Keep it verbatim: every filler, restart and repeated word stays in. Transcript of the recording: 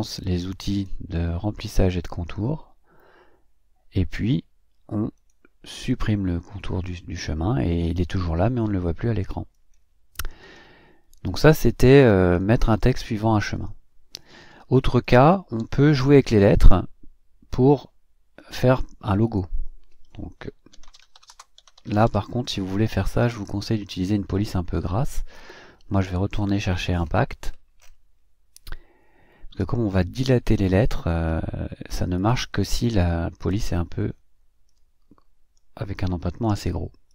les outils de remplissage et de contour, et puis on supprime le contour du, du chemin et il est toujours là mais on ne le voit plus à l'écran. Donc ça c'était euh, mettre un texte suivant un chemin. Autre cas, on peut jouer avec les lettres pour faire un logo. Donc là par contre si vous voulez faire ça, je vous conseille d'utiliser une police un peu grasse. Moi je vais retourner chercher Impact. Parce que comme on va dilater les lettres, euh, ça ne marche que si la police est un peu avec un empattement assez gros.